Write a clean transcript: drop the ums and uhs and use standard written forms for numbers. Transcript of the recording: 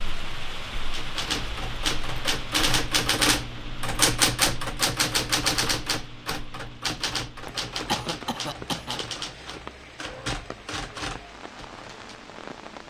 (no speech)